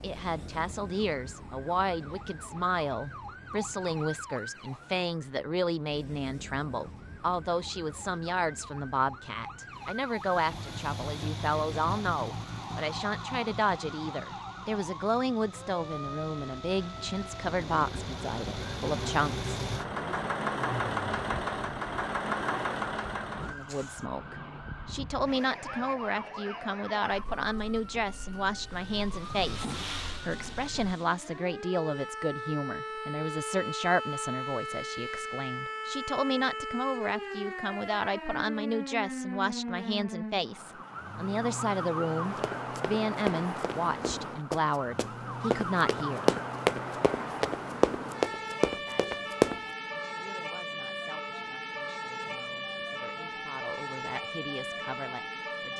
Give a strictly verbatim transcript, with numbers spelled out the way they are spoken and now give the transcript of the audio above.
It had tasseled ears, a wide, wicked smile, bristling whiskers, and fangs that really made Nan tremble, although she was some yards from the bobcat. I never go after trouble, as you fellows all know, but I shan't try to dodge it either. There was a glowing wood stove in the room and a big, chintz-covered box beside it, full of chunks of wood smoke. She told me not to come over after you come without I put on my new dress and washed my hands and face. Her expression had lost a great deal of its good humor, and there was a certain sharpness in her voice as she exclaimed, "She told me not to come over after you come without I put on my new dress and washed my hands and face." On the other side of the room, Van Emmon watched and glowered. He could not hear. Hideous coverlet, the